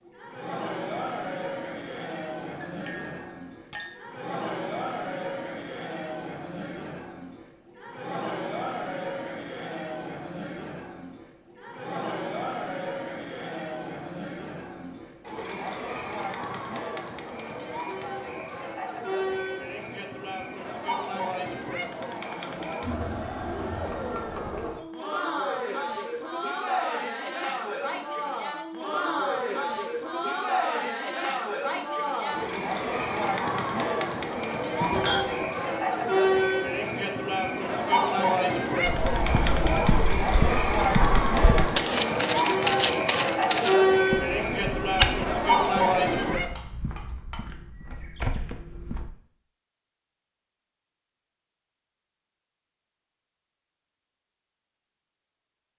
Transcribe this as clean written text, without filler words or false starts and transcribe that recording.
(no speech)